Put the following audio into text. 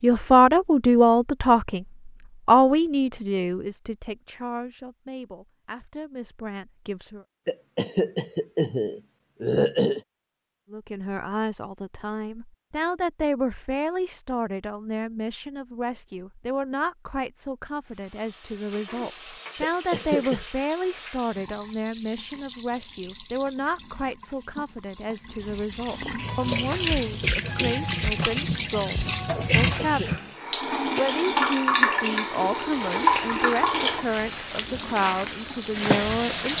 Your father will do all the talking. All we need to do is to take charge of Mabel after Miss Brand gives her look in her eyes all the time. Now that they were fairly started on their mission of rescue, they were not quite so confident as to the result. On one was a great open vault or cabin, ready to receive all comers and direct the current of the crowd into the narrower